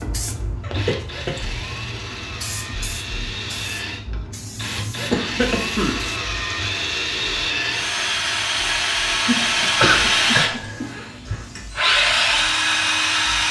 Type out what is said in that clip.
(no speech)